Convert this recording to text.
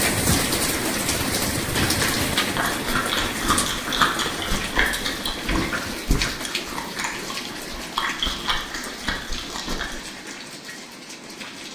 (no speech)